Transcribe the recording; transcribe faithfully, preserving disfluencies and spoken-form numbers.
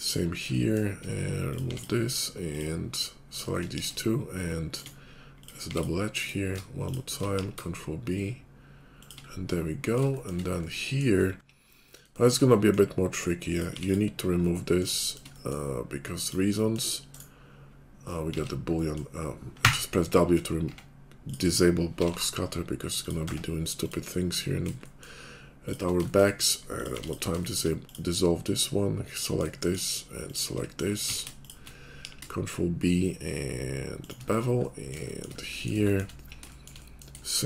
Same here, and remove this and select these two, and there's a double edge here. One more time, Control B, and there we go. And then here, that's gonna be a bit more trickier. You need to remove this uh, because reasons. Uh, we got the boolean. Um, just press W to disable box cutter because it's gonna be doing stupid things here in the, at our backs. Uh, one more time, disable, dissolve this one. Select this and select this. Control B and bevel, and here